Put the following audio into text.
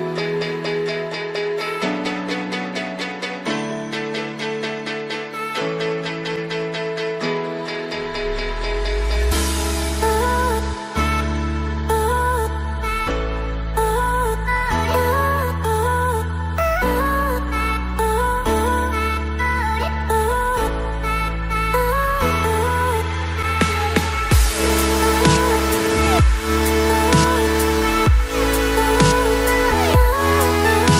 (no speech)